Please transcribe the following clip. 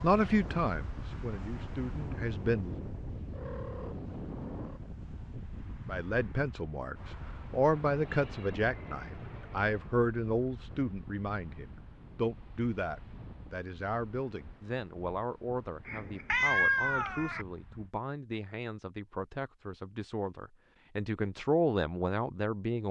Not a few times when a new student has been by lead pencil marks or by the cuts of a jackknife, I have heard an old student remind him, "Don't do that. That is our building." Then will our order have the power unobtrusively to bind the hands of the protectors of disorder, and to control them without their being